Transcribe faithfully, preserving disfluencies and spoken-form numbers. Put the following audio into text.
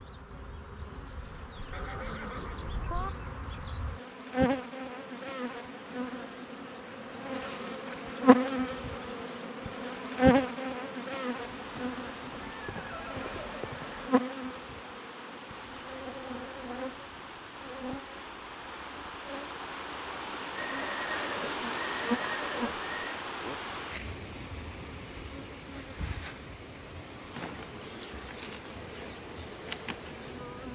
(no speech)